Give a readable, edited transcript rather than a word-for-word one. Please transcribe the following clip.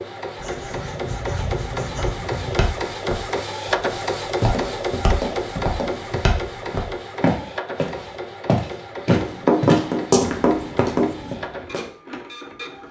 (no speech)